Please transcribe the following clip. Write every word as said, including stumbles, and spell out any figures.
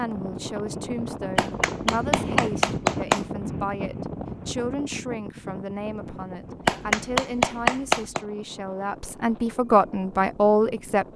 Man will show his tombstone. Mothers haste with their infants by it. Children shrink from the name upon it, until in time his history shall lapse and be forgotten by all except